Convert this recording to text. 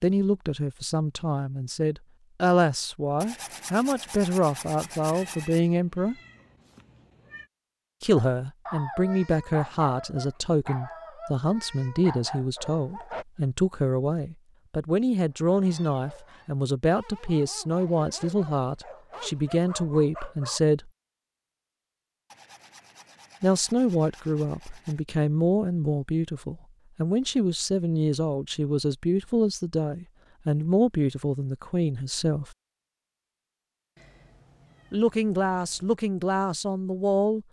Then he looked at her for some time and said, "Alas, wife, how much better off art thou for being emperor? Kill her, and bring me back her heart as a token." The huntsman did as he was told, and took her away. But when he had drawn his knife, and was about to pierce Snow White's little heart, she began to weep, and said, Now Snow White grew up, and became more and more beautiful. And when she was 7 years old, she was as beautiful as the day, and more beautiful than the Queen herself. Looking glass on the wall,